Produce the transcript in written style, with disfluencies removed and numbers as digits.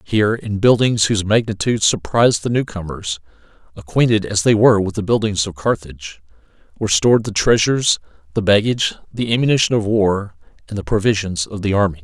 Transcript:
here in buildings whose magnitude surprised the newcomers, acquainted as they were with the buildings of Carthage, were stored the treasures, the baggage, the ammunition of war, and the provisions of the army.